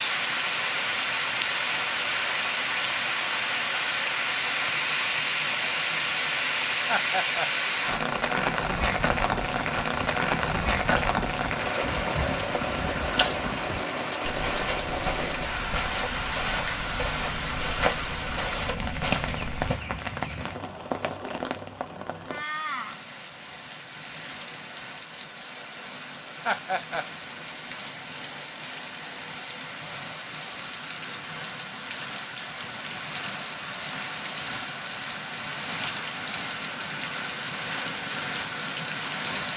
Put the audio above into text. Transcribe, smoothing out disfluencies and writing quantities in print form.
(no speech)